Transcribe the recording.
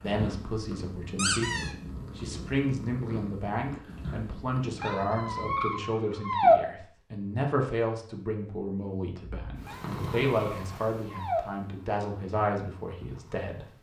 Then as Pussy's opportunity, she springs nimbly on the bank and plunges her arms up to the shoulders into the earth, and never fails to bring poor Moley to band. The daylight has hardly had time to dazzle his eyes before he is dead.